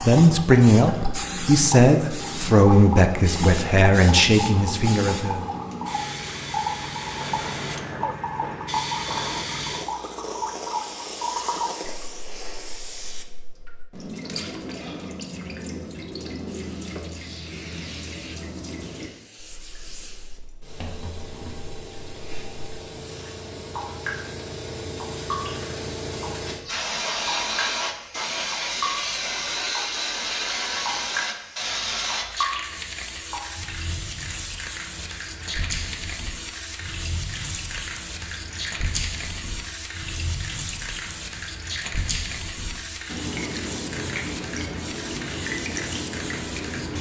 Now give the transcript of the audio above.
Then, springing up, he said, throwing back his wet hair and shaking his finger at her,